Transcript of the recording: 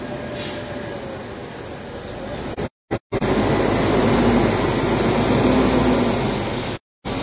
(no speech)